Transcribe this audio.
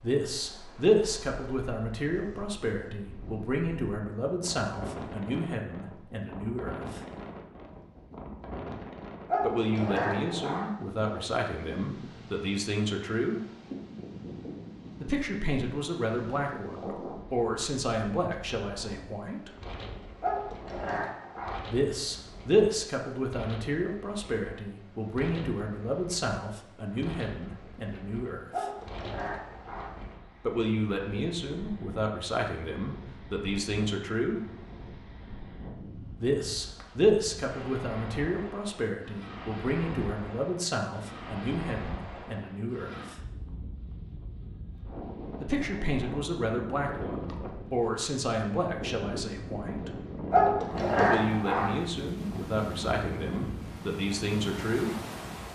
This, coupled with our material prosperity, will bring into our beloved South a new heaven and a new earth. But will you let me assume, without reciting them, that these things are true? The picture painted was a rather black one, or since I am black, shall I say white? This, coupled with our material prosperity, will bring into our beloved South a new heaven and a new earth. But will you let me assume, without reciting them, that these things are true? This, coupled with our material prosperity, will bring into our beloved South a new heaven and a new earth. The picture painted was a rather black one, or since I am black, shall I say white? But will you let me assume, without reciting them, that these things are true?